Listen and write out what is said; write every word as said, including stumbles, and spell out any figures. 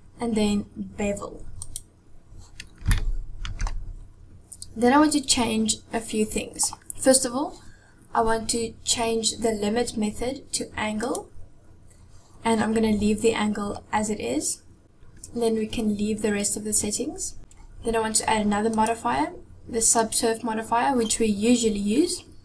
and then bevel. Then I want to change a few things. First of all, I want to change the limit method to angle, and I'm going to leave the angle as it is. Then we can leave the rest of the settings. Then I want to add another modifier, the subsurf modifier, which we usually use.